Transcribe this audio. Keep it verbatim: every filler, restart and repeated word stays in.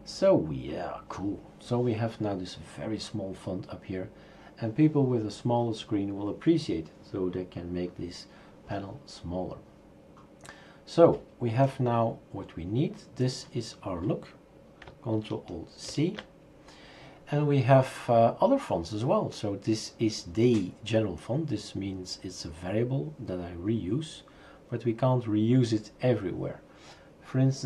So yeah, cool. So we have now this very small font up here, and people with a smaller screen will appreciate it, so they can make this panel smaller. So we have now what we need. This is our look. Control Alt C. And we have uh, other fonts as well. So this is the general font. This means it's a variable that I reuse, but we can't reuse it everywhere. For instance,